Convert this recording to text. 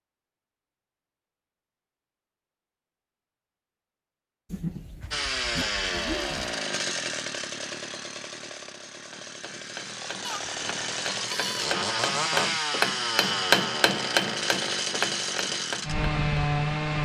(no speech)